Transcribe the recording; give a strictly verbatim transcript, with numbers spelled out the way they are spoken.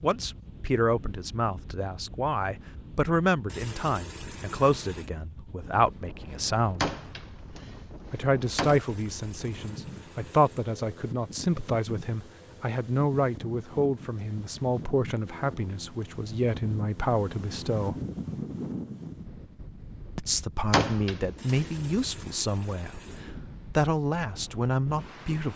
Once Peter opened his mouth to ask why, but remembered in time and closed it again without making a sound. I tried to stifle these sensations. I thought that as I could not sympathize with him, I had no right to withhold from him the small portion of happiness which was yet in my power to bestow. It's the part of me that may be useful somewhere, that'll last when I'm not beautiful